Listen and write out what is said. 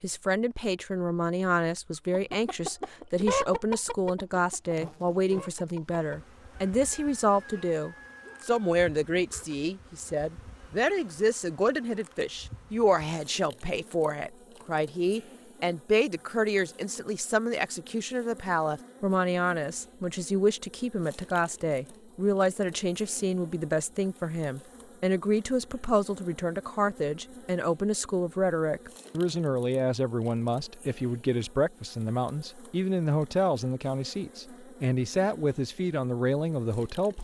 His friend and patron, Romanianus, was very anxious that he should open a school in Tagaste while waiting for something better, and this he resolved to do. "Somewhere in the great sea," he said, "there exists a golden-headed fish. Your head shall pay for it," cried he, and bade the courtiers instantly summon the executioner of the palace. Romanianus, much as he wished to keep him at Tagaste, realized that a change of scene would be the best thing for him, and agreed to his proposal to return to Carthage and open a school of rhetoric. Risen early, as everyone must, if he would get his breakfast in the mountains, even in the hotels and the county seats. And he sat with his feet on the railing of the hotel